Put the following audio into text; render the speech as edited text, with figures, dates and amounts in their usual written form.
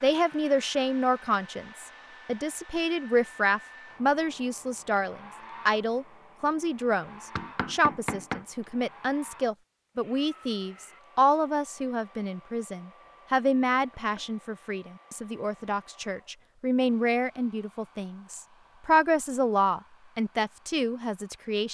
They have neither shame nor conscience. A dissipated riffraff, mother's useless darlings, idle, clumsy drones, shop assistants who commit unskillful. But we thieves, all of us who have been in prison, have a mad passion for freedom. Of the Orthodox Church remain rare and beautiful things. Progress is a law, and theft too has its creation.